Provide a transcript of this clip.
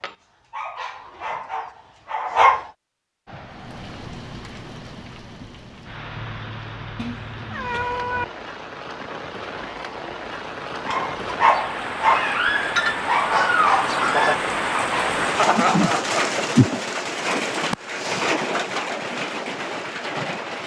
(no speech)